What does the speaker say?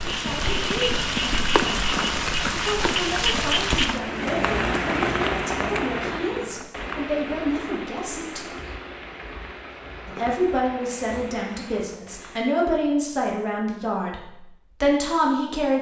Powerful weapon for Europeans, and they will never guess it. Everybody was settled down to business, and nobody in sight around the yard. Then Tom he carried